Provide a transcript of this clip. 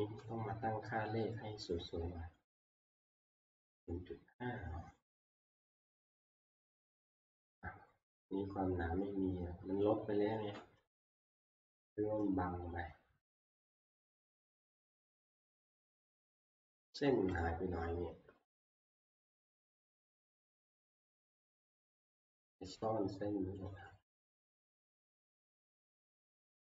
ต้องมาตั้งค่าเลขให้สวยๆหน่อย 0.5 มีความหนาไม่มีมันลบไปแล้วไงคือมันบังไปเส้นหายไปหน่อยเนี่ยซ่อนเส้นนี้